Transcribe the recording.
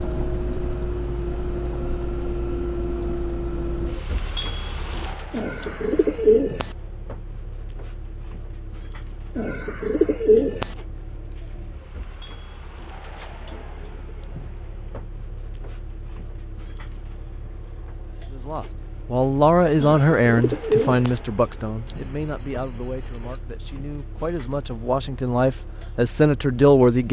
Lost. While Laura is on her errand to find Mr. Buckstone, it may not be out of the way to remark that she knew quite as much of Washington life as Senator Dilworthy